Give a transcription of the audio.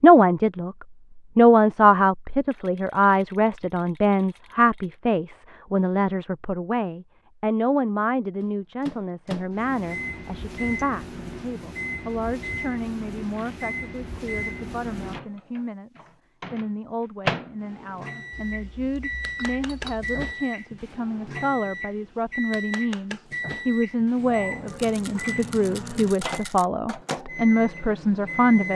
No one did look. No one saw how pitifully her eyes rested on Ben's happy face when the letters were put away, and no one minded the new gentleness in her manner as she came back to the table. A large churning may be more effectively cleared of the buttermilk in a few minutes than in the old way in an hour, and though Jude may have had little chance of becoming a scholar by these rough and ready means, he was in the way of getting into the groove he wished to follow, and most persons are fond of it.